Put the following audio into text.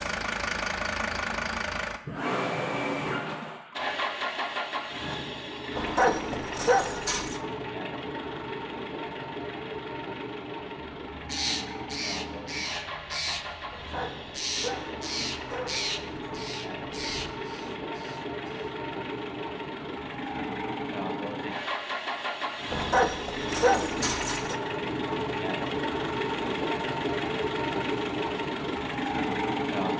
(no speech)